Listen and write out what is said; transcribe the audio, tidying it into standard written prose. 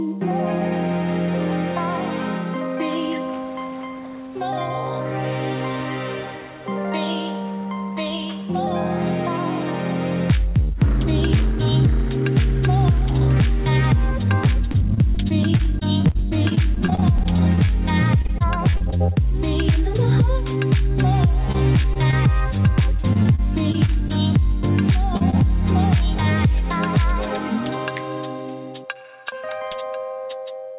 (no speech)